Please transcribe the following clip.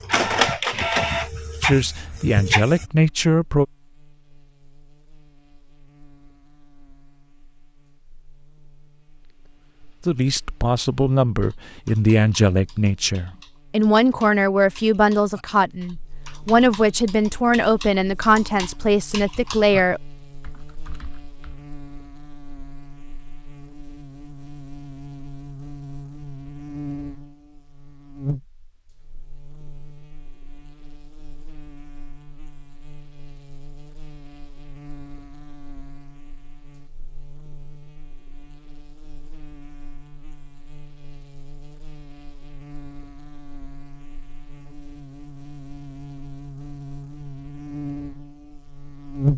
There's the angelic nature the least possible number in the angelic nature. In one corner were a few bundles of cotton, one of which had been torn open and the contents placed in a thick layer